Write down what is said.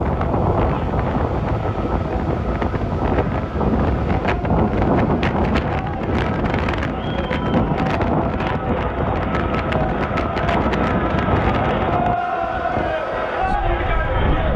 (no speech)